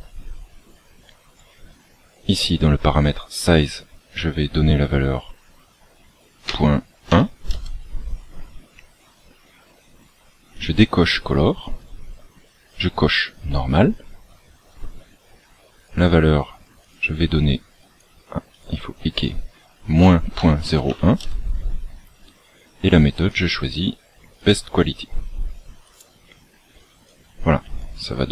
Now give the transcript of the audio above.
Ici, dans le paramètre size, je vais donner la valeur .1. Je décoche color. Je coche normal. La valeur, je vais donner, il faut cliquer, -.01. Et la méthode, je choisis best quality. Voilà, ça va